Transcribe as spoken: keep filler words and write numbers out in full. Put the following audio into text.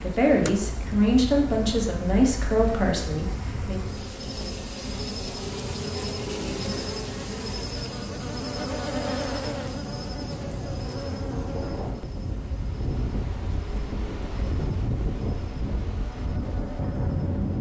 The berries, arranged on bunches of nice curled parsley, make